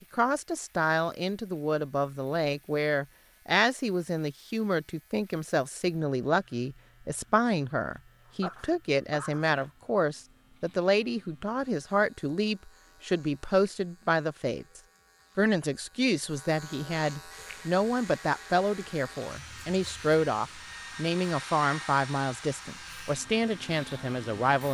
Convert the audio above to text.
He crossed a stile into the wood above the lake where, as he was in the humor to think himself signally lucky, espying her, he took it as a matter of course that the lady who taught his heart to leap should be posted by the fates. Vernon's excuse was that he had no one but that fellow to care for, and he strode off, naming a farm 5 miles distant, or stand a chance with him as a rival